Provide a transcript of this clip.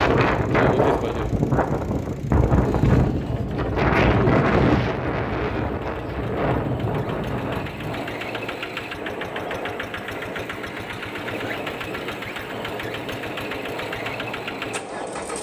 (no speech)